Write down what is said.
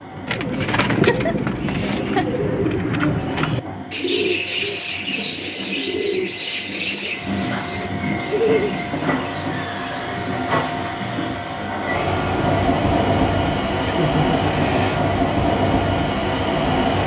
(no speech)